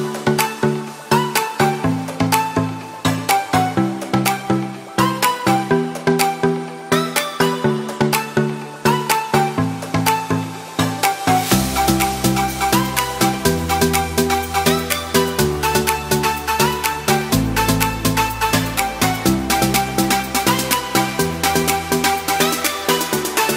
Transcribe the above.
(no speech)